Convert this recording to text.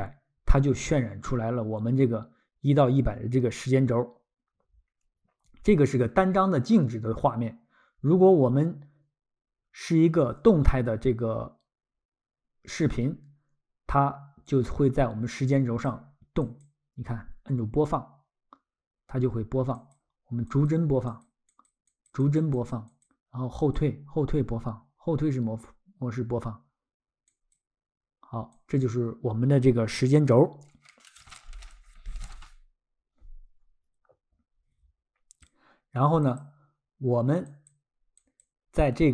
它就渲染出来了我们这个1到100的这个时间轴。这个是个单张的静止的画面。如果我们是一个动态的这个视频，它就会在我们时间轴上动。你看，按住播放，它就会播放。我们逐帧播放，逐帧播放，然后后退，后退播放，后退式模式播放。好，这就是我们的这个时间轴。然后呢，我们在这个